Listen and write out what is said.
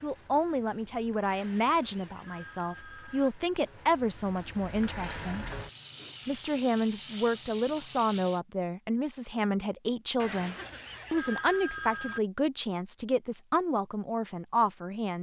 If you'll only let me tell you what I imagine about myself, you will think it ever so much more interesting. Mr. Hammond worked a little sawmill up there, and Mrs. Hammond had 8 children. It was an unexpectedly good chance to get this unwelcome orphan off her hands.